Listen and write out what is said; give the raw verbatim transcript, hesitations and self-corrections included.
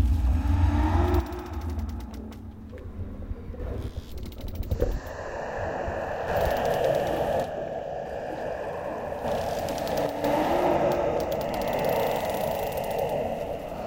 (no speech)